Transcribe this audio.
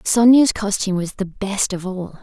Sonya's costume was the best of all.